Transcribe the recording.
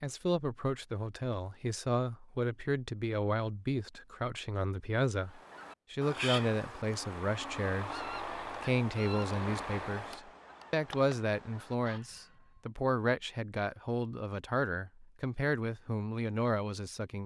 As Philip approached the hotel, he saw what appeared to be a wild beast crouching on the piazza. She looked around at that place of rush chairs, cane tables, and newspapers. The fact was that in Florence, the poor wretch had got hold of a Tartar, compared with whom Leonora was as sucking